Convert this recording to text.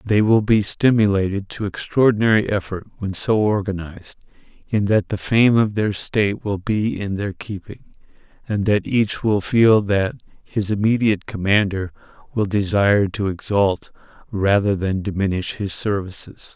They will be stimulated to extraordinary effort when so organized, in that the fame of their state will be in their keeping, and that each will feel that his immediate commander will desire to exalt rather than diminish his services.